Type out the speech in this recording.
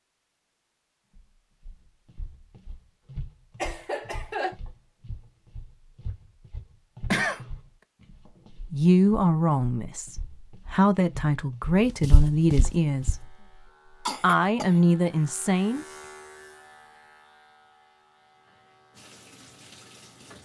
You are wrong, miss. How that title grated on Alita's ears. I am neither insane